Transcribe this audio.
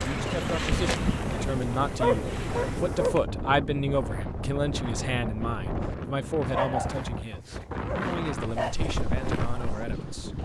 We just kept our position, determined not to yield. Foot to foot, I bending over him, clenching his hand in mine, with my forehead almost touching his. Knowing is the limitation of Antagon over Oedipus.